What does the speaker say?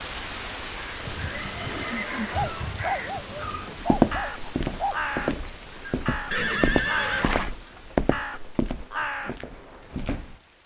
(no speech)